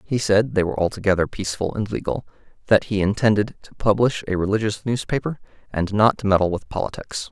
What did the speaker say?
He said they were altogether peaceful and legal, that he intended to publish a religious newspaper and not to meddle with politics.